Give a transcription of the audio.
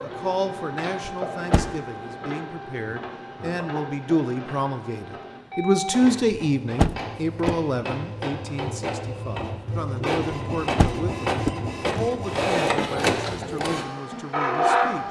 A call for National Thanksgiving is being prepared and will be duly promulgated. It was Tuesday evening, April 11, 1865, on the northern portion of Whitland, hold the candle by which Mr. Lincoln was to read his speech.